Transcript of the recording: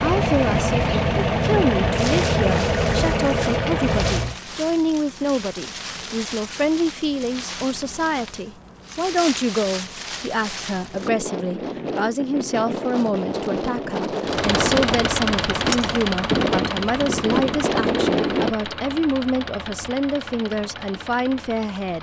Also Asif input, kill me, live here, shut off from everybody, joining with nobody, with no friendly feelings or society. Why don't you go? He asked her aggressively, rousing himself for a moment to attack her, and so vent some of his ill humor about her mother's slightest action, about every movement of her slender fingers and fine fair head.